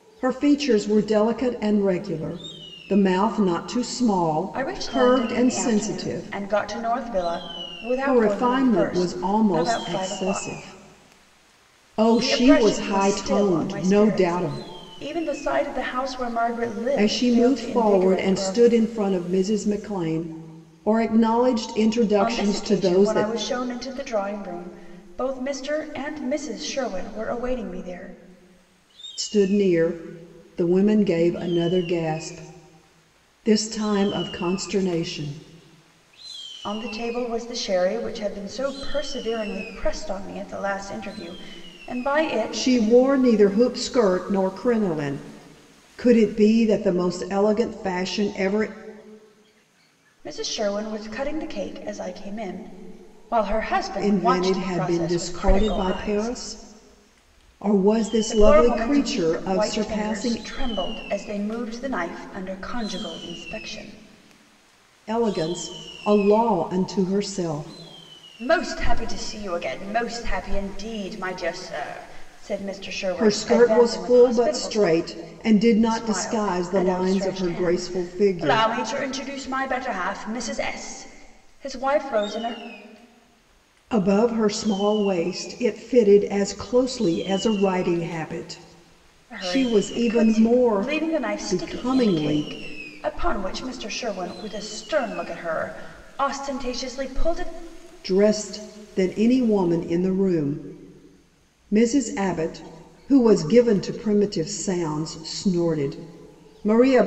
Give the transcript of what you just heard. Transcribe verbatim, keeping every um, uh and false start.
Her features were delicate and regular, the mouth not too small, curved and sensitive. And got to North Villa without her refinement was almost excessive. Oh, she was high-toned, no doubt of it. Even the sight of the house where Margaret lived. As she moved forward and stood in front of Missus McLean, or acknowledged introductions to those that... When I was shown into the drawing room, both Mister and Missus Sherwin were awaiting me there. Stood near, the women gave another gasp, this time of consternation. On the table was the sherry which had been so perseveringly pressed on me at the last interview, and by it... She wore neither hoop skirt nor crinoline. Could it be that the most elegant fashion ever... Missus Sherwin was cutting the cake as I came in, while her husband invented had been discarded by Paris? Or was this lovely creature of surpassing... trembled as they moved the knife under conjugal inspection. Elegance, a law unto herself. Most happy to see you again, most happy indeed, my dear sir, said Mister Sherwin. Her skirt was full but straight, and did not disguise the lines of her graceful figure. Allow me to introduce my better half, Missus S. His wife rose in her... Above her small waist, it fitted as closely as a riding habit. She was even more leaving the knife becomingly, upon which Mister Sherwin, with a stern look at her, ostentatiously pulled it... dressed than any woman in the room. Missus Abbott, who was given to primitive sounds, snorted. Maria